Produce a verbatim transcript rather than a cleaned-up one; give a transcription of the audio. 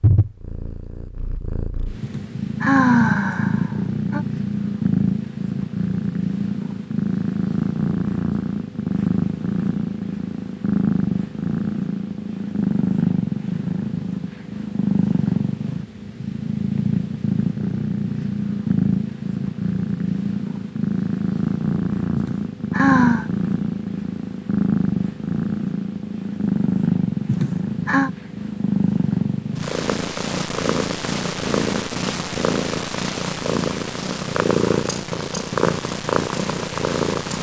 (no speech)